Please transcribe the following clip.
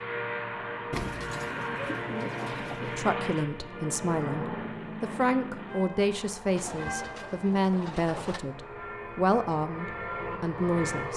Truculent and smiling. The frank, audacious faces of men barefooted, well-armed and noiseless.